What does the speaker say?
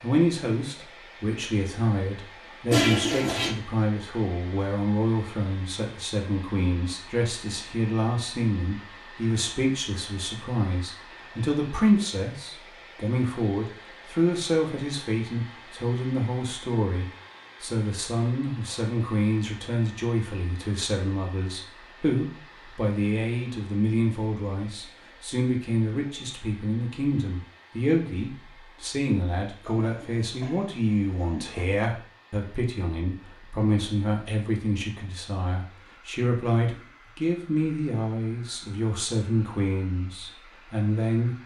When his host, richly attired, led him straight to the private hall where on royal thrones sat the 7 queens, dressed as he had last seen them, he was speechless with surprise, until the princess, coming forward, threw herself at his feet and told him the whole story. So the son of 7 queens returned joyfully to his 7 mothers, who, by the aid of the millionfold rice, soon became the richest people in the kingdom. The yogi, seeing the lad, called out fiercely, "What do you want here?" Had pity on him, promising her everything she could desire. She replied, "Give me the eyes of your 7 queens, and then